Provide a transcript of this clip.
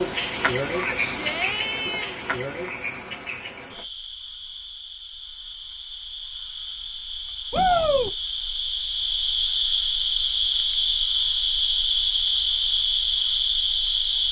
(no speech)